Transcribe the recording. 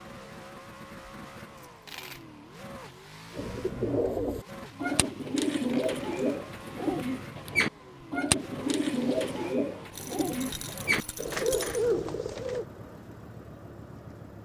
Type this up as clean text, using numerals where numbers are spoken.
(no speech)